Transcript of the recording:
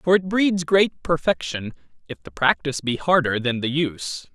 for it breeds great perfection, if the practice be harder than the use.